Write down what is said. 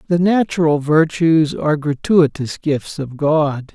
The natural virtues are gratuitous gifts of God.